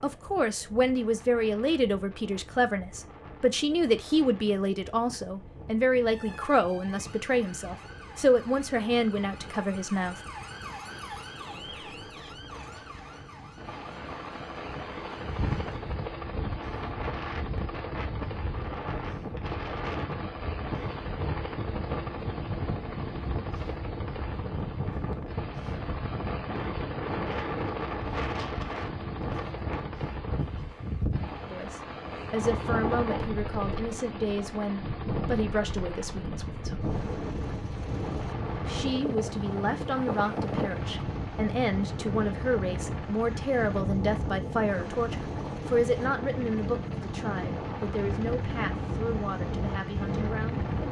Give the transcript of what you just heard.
Of course, Wendy was very elated over Peter's cleverness, but she knew that he would be elated also, and very likely crow and thus betray himself, so at once her hand went out to cover his mouth. As if for a moment he recalled innocent days when... But he brushed away this weakness with his hook. She was to be left on the rock to perish, an end to one of her race, more terrible than death by fire or torture. For is it not written in the book of the tribe that there is no path through water to the happy hunting ground?